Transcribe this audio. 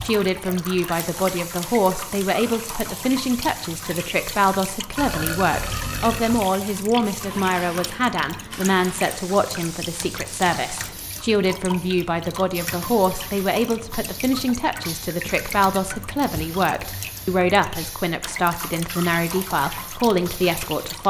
Shielded from view by the body of the horse, they were able to put the finishing touches to the trick Baldos had cleverly worked. Of them all, his warmest admirer was Haddan, the man set to watch him for the Secret Service. Shielded from view by the body of the horse, they were able to put the finishing touches to the trick Baldos had cleverly worked. He rode up as Quinnox started into the narrow defile, calling to the escort to follow.